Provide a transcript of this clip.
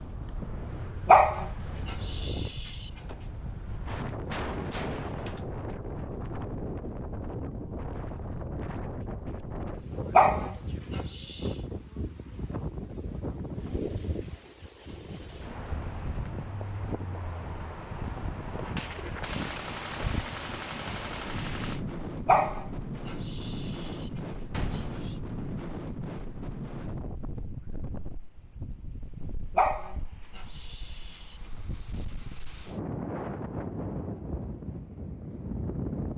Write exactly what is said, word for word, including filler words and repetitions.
(no speech)